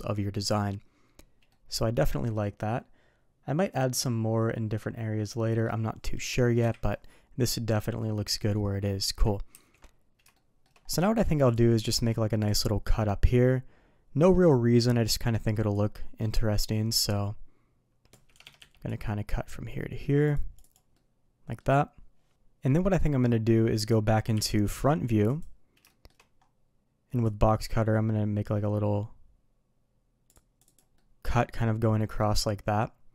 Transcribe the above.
of your design. So I definitely like that. I might add some more in different areas later. I'm not too sure yet, but this definitely looks good where it is. Cool. So now what I think I'll do is just make like a nice little cut up here. No real reason, I just kind of think it'll look interesting, so I'm going to kind of cut from here to here, like that. And then what I think I'm going to do is go back into front view, and with box cutter I'm going to make like a little cut kind of going across like that.